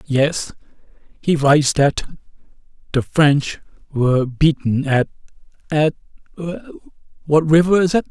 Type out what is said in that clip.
Yes, he writes that the French were beaten at what river is it?